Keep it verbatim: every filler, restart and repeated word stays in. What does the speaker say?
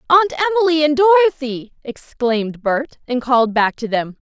"Aunt Emily and Dorothy!" exclaimed Bert, and called back to them,